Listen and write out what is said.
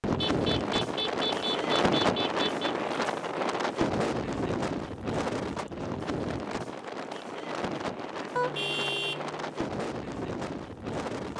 (no speech)